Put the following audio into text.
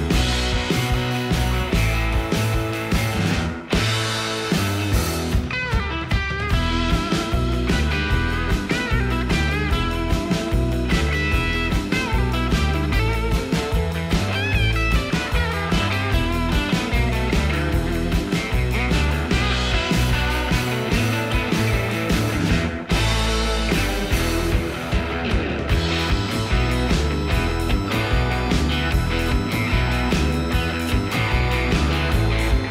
(no speech)